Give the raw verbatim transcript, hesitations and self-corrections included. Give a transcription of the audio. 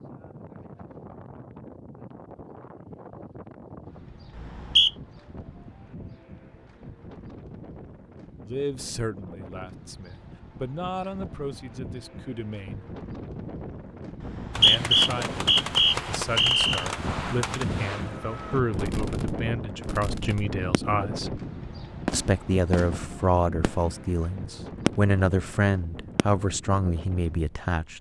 Live certainly, laughed Smith, but not on the proceeds of this coup de main. The man beside him, a sudden start, lifted a hand and felt hurriedly over the bandage across Jimmy Dale's eyes. Suspect the other of fraud or false dealings. Win another friend, however strongly he may be attached.